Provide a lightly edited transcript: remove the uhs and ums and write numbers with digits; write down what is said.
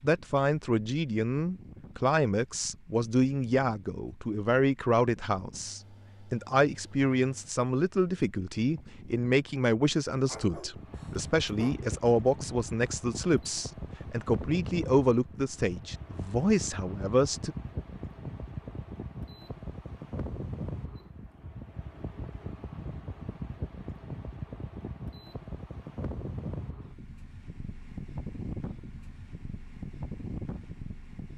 That fine tragedian climax was doing Iago to a very crowded house, and I experienced some little difficulty in making my wishes understood, especially as our box was next to the slips and completely overlooked the stage. Voice, however,